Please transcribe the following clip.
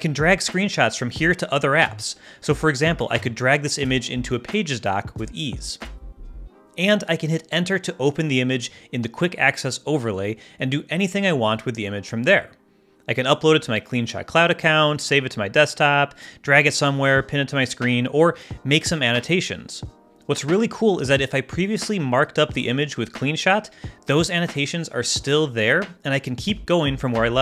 can drag screenshots from here to other apps. So for example, I could drag this image into a Pages doc with ease. And I can hit enter to open the image in the quick access overlay and do anything I want with the image from there. I can upload it to my CleanShot Cloud account, save it to my desktop, drag it somewhere, pin it to my screen, or make some annotations. What's really cool is that if I previously marked up the image with CleanShot, those annotations are still there and I can keep going from where I left